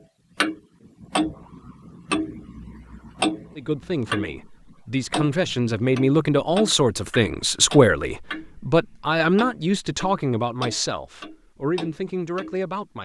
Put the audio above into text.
A good thing for me. These confessions have made me look into all sorts of things, squarely. But I'm not used to talking about myself, or even thinking directly about myself.